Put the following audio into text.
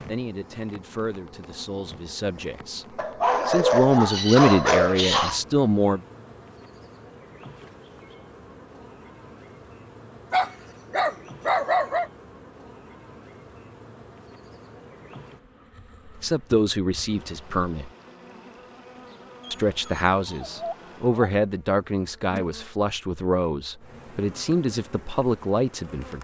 than he had attended further to the souls of his subjects. Since Rome was of limited area and still more except those who received his permit. Stretched the houses. Overhead, the darkening sky was flushed with rose, but it seemed as if the public lights had been forgotten.